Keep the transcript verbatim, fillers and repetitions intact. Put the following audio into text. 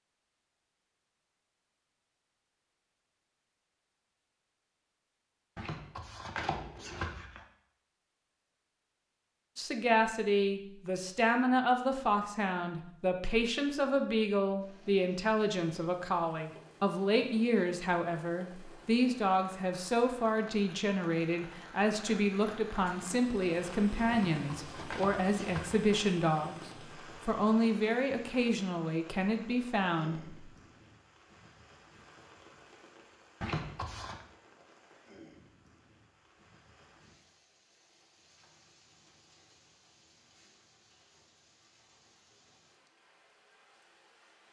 Sagacity, the stamina of the foxhound, the patience of a beagle, the intelligence of a collie. Of late years, however, these dogs have so far degenerated as to be looked upon simply as companions or as exhibition dogs, for only very occasionally can it be found